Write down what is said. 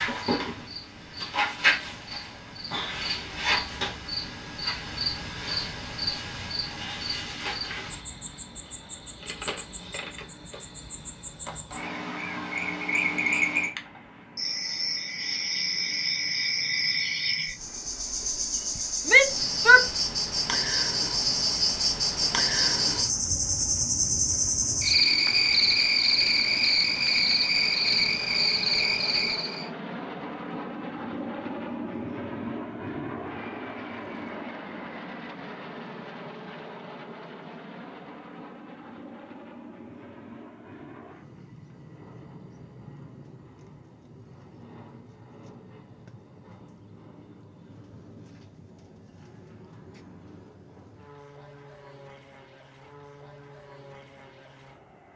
(no speech)